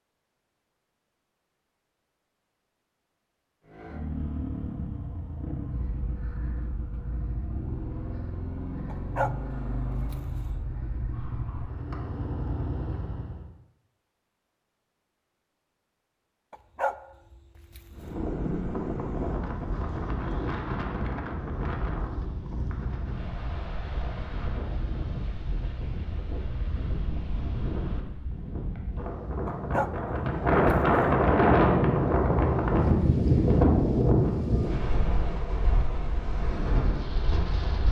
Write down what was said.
(no speech)